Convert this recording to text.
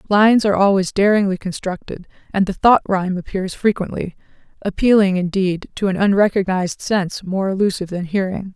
Lines are always daringly constructed, and the thought rhyme appears frequently, appealing indeed to an unrecognized sense more elusive than hearing.